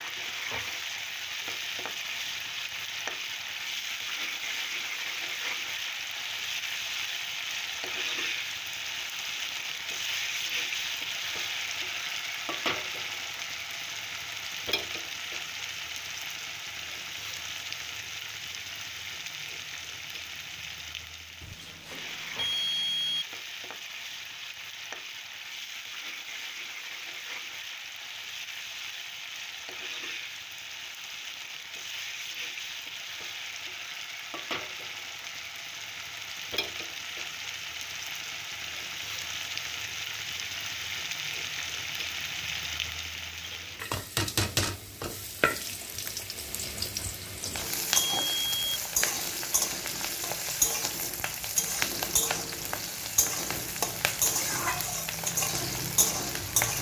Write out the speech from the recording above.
(no speech)